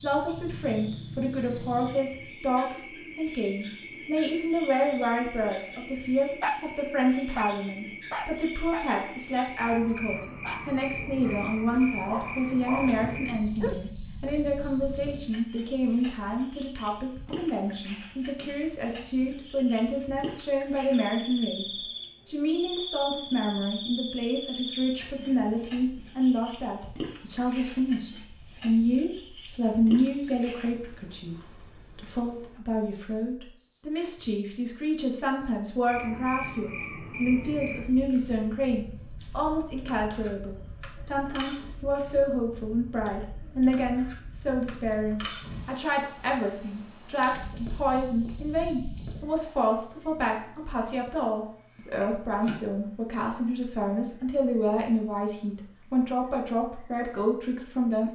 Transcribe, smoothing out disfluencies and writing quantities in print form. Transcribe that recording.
Loss of the friend for the good of horses, dogs, and game. Nay, even the very wild birds of the field have their friends in Parliament. But the poor cat is left out in the cold. Her next neighbour on one side was a young American engineer, and in their conversation they came in time to the topic of invention, and the curious attitude for inventiveness shown by the American race. She meanly installed his memory in the place of his rich personality, and loved that it shall be finished, and you shall have a new yellow crepe kerchief to fold about your throat. The mischief these creatures sometimes work in grass fields and in fields of newly sown grain is almost incalculable. Sometimes he was so hopeful and bright, and again so despairing. I tried everything, traps and poison, in vain. I was forced to fall back on pussy after all. The earth, brimstone were cast into the furnace until they were in a white heat, when drop by drop red gold trickled from them